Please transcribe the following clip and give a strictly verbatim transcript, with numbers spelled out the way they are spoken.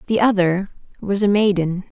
The other was a maiden,